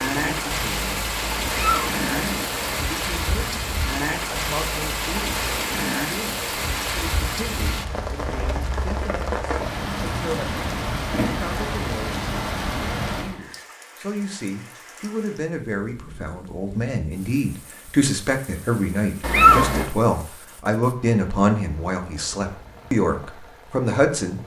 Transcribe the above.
So you see, he would have been a very profound old man indeed, to suspect that every night, just at 12, I looked in upon him while he slept. New York, from the Hudson